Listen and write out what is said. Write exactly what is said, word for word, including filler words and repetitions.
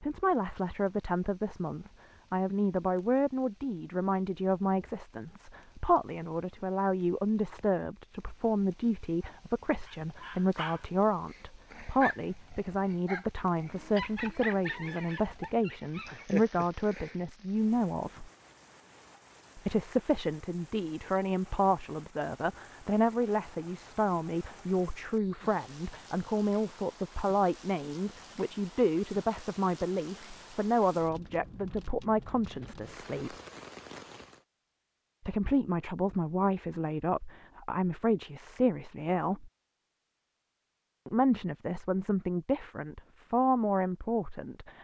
Since my last letter of the tenth of this month, I have neither by word nor deed reminded you of my existence, partly in order to allow you undisturbed to perform the duty of a Christian in regard to your aunt, partly because I needed the time for certain considerations and investigations in regard to a business you know of. It is sufficient, indeed, for any impartial observer that in every letter you style me your true friend, and call me all sorts of polite names, which you do, to the best of my belief, for no other object than to put my conscience to sleep. To complete my troubles, my wife is laid up. I am afraid she is seriously ill. Mention of this when something different, far more important,